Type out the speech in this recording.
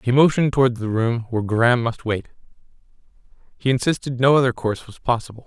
He motioned towards the room where Graham must wait. He insisted no other course was possible.